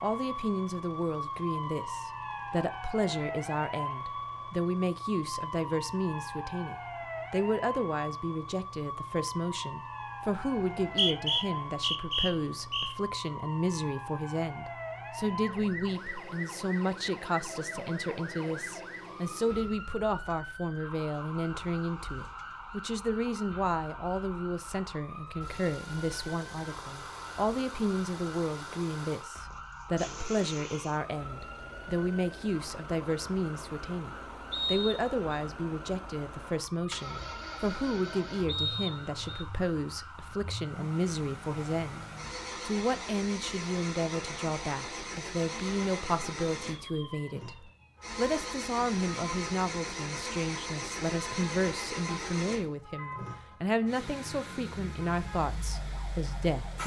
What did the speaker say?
All the opinions of the world agree in this, that pleasure is our end, though we make use of diverse means to attain it. They would otherwise be rejected at the first motion, for who would give ear to him that should propose affliction and misery for his end? So did we weep, and so much it cost us to enter into this, and so did we put off our former veil in entering into it, which is the reason why all the rules center and concur in this one article. All the opinions of the world agree in this, that pleasure is our end, though we make use of diverse means to attain it. They would otherwise be rejected at the first motion, for who would give ear to him that should propose affliction and misery for his end? To what end should you endeavor to draw back, if there be no possibility to evade it? Let us disarm him of his novelty and strangeness, let us converse and be familiar with him, and have nothing so frequent in our thoughts as death.